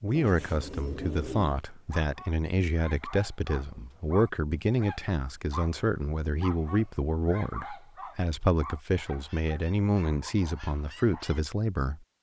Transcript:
We are accustomed to the thought that in an Asiatic despotism, a worker beginning a task is uncertain whether he will reap the reward, as public officials may at any moment seize upon the fruits of his labor.